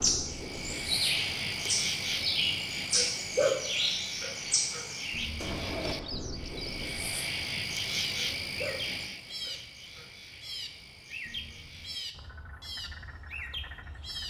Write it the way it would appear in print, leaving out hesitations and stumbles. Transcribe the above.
(no speech)